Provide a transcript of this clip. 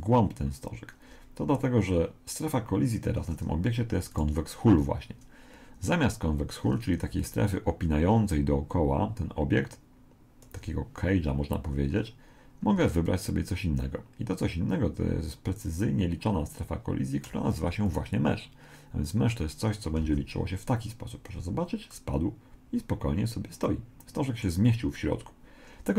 głąb ten stożek? To dlatego, że strefa kolizji teraz na tym obiekcie to jest convex hull właśnie. Zamiast convex hull, czyli takiej strefy opinającej dookoła ten obiekt, takiego cage'a można powiedzieć, mogę wybrać sobie coś innego. I to coś innego to jest precyzyjnie liczona strefa kolizji, która nazywa się właśnie mesh. A więc mesh to jest coś, co będzie liczyło się w taki sposób. Proszę zobaczyć, spadł i spokojnie sobie stoi. Stożek się zmieścił w środku.